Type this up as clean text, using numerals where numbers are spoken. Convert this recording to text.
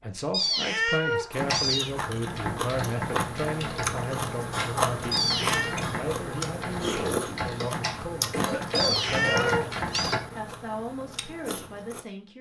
And so, I explained as carefully as I could the required method of training for fire dogs to the party. However, he had been told what was called. Hast thou almost perished by the same curiosity?